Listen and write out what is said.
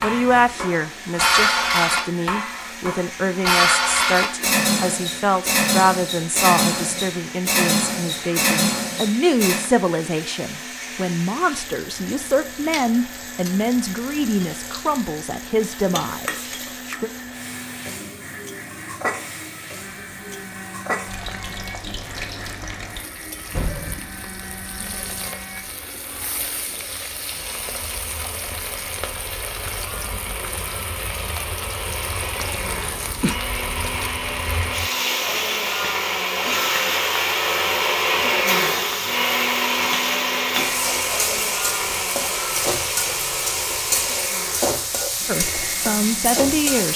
"What are you at here, mister?" asked Denis, with an Irving-esque start, as he felt rather than saw a disturbing influence in his daydream. "A new civilization, when monsters usurp men, and men's greediness crumbles at his demise." Some 70 years